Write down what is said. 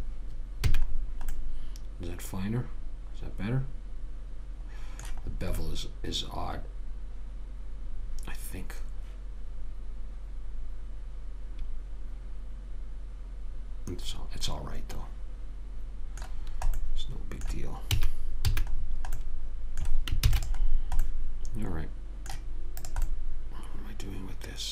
Is that finer? Is that better? The bevel is odd, I think. It's all right though. It's no big deal. All right. What am I doing with this?